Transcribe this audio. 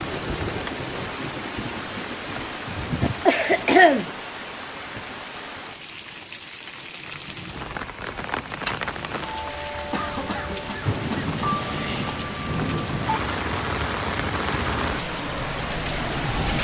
(no speech)